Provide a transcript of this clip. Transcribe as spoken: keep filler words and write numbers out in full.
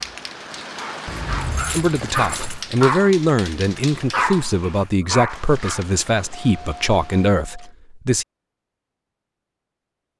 Numbered at the top, and were very learned and inconclusive about the exact purpose of this vast heap of chalk and earth. This